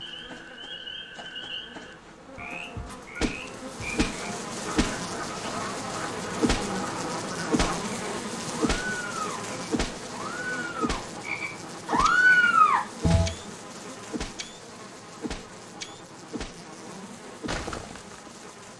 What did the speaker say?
(no speech)